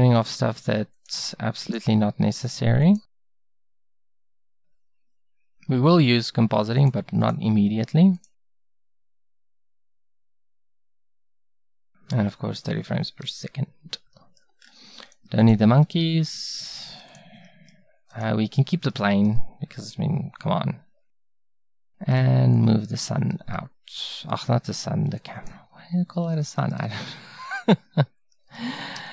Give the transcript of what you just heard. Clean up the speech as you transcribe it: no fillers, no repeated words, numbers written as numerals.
off stuff that's absolutely not necessary. We will use compositing, but not immediately. And of course 30 frames per second. Don't need the monkeys. We can keep the plane because, I mean, come on. And move the sun out. Oh, not the sun, the camera. Why do you call it a sun? I don't know.